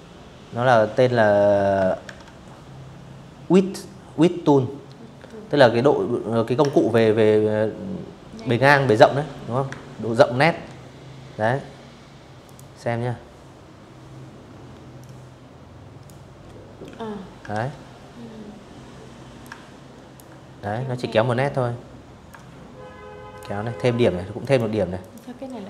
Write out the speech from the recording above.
Nó là tên là width tool, tức là cái công cụ về bề ngang bề rộng đấy, đúng không? Độ rộng nét. Đấy. Xem nhá. Đấy. Đấy, nó chỉ kéo một nét thôi. Kéo này, thêm điểm này, cũng thêm một điểm này. Sao cái này lại